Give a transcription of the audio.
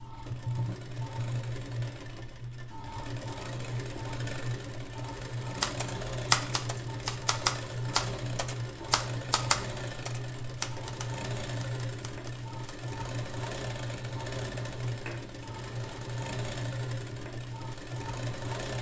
(no speech)